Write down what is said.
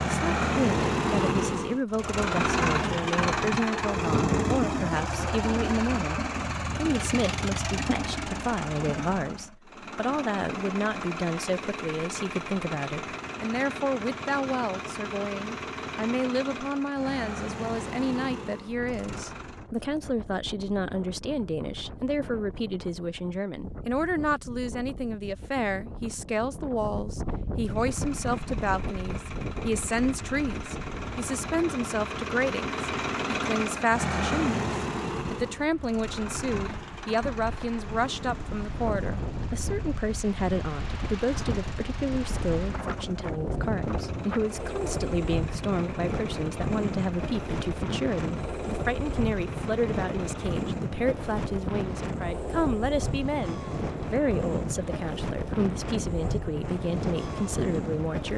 It's not clear whether he sees irrevocable destiny to remain a prisoner for long, or perhaps even wait in the morning. Then the smith must be fetched to file with bars. But all that would not be done so quickly as he could think about it. And therefore wit thou well, Sir Gawain, I may live upon my lands as well as any knight that here is. The counselor thought she did not understand Danish, and therefore repeated his wish in German. In order not to lose anything of the affair, he scales the walls, he hoists himself to balconies, he ascends trees, he suspends himself to gratings, he clings fast to chimneys. At the trampling which ensued, the other ruffians rushed up from the corridor. A certain person had an aunt who boasted of particular skill in fortune-telling with cards, and who was constantly being stormed by persons that wanted to have a peep into futurity. The frightened canary fluttered about in his cage, the parrot flapped his wings and cried, "Come, let us be men!" Very old, said the counselor, whom this piece of antiquity began to make considerably more cheerful.